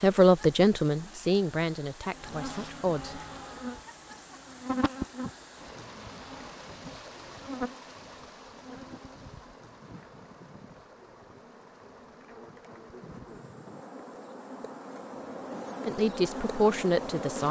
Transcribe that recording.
Several of the gentlemen, seeing Brandon attacked by such odds, disproportionate to the size